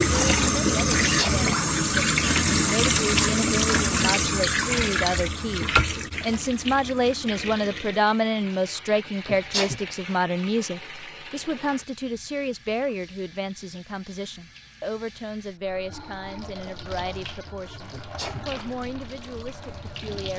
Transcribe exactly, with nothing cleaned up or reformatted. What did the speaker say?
Natively, the inability to modulate clearly to other keys. And since modulation is one of the predominant and most striking characteristics of modern music, this would constitute a serious barrier to advances in composition. Overtones of various kinds and in a variety of proportions cause more individualistic peculiarities.